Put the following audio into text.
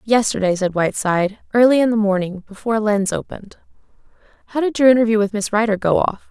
"Yesterday," said Whiteside, "early in the morning, before Len's opened." "How did your interview with Miss Ryder go off?"